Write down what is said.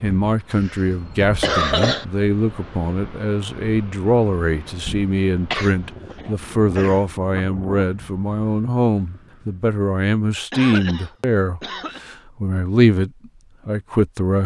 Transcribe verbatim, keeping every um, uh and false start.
In my country of Gascony, they look upon it as a drollery to see me in print. The further off I am read from my own home, the better I am esteemed there. When I leave it, I quit the rest.